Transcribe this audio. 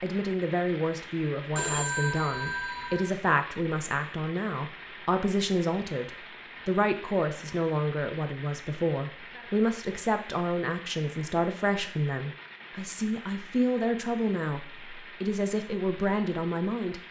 admitting the very worst view of what has been done. It is a fact we must act on now. Our position is altered. The right course is no longer what it was before. We must accept our own actions and start afresh from them. I feel their trouble now. It is as if it were branded on my mind.